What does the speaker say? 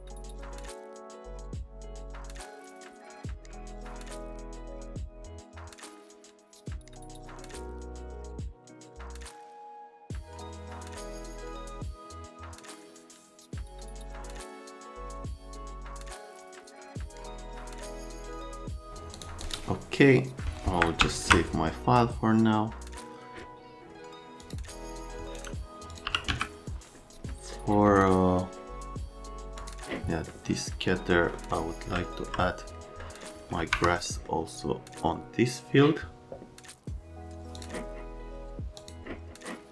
Okay, I'll just save my file for now. For this scatter, I would like to add my grass also on this field.